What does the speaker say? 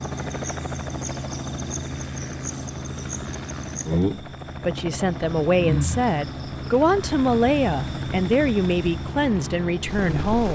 But she sent them away and said, "Go on to Malaya, and there you may be cleansed and return home."